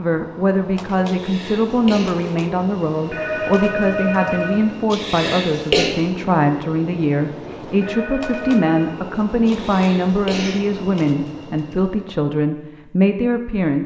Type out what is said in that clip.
However, whether because a considerable number remained on the road, or because they had been reinforced by others of the same tribe during the year, a troop of 50 men, accompanied by a number of hideous women and filthy children, made their appearance